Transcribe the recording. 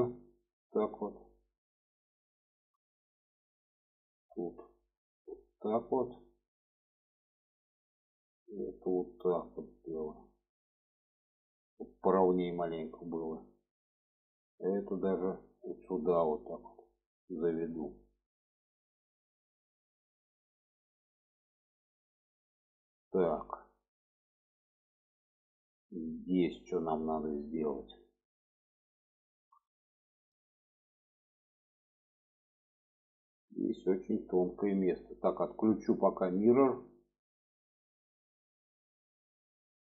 так вот. Тут вот так вот. Это вот так вот сделаем. Поровнее маленько было. Это даже вот сюда вот так вот заведу. Так. Здесь что нам надо сделать? Здесь очень тонкое место. Так, отключу пока mirror.